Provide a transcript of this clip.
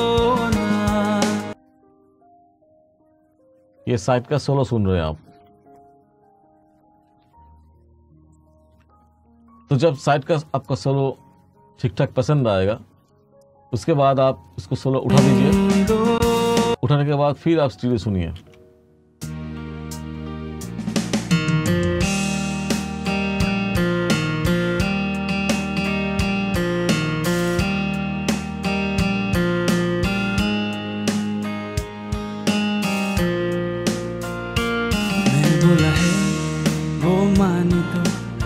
ये साइड का सोलो सुन रहे हैं आप। तो जब साइड का आपका सोलो ठीक ठाक पसंद आएगा उसके बाद आप इसको सोलो उठा दीजिए। उठाने के बाद फिर आप स्टीरियो सुनिए। बोला है वो मानी तो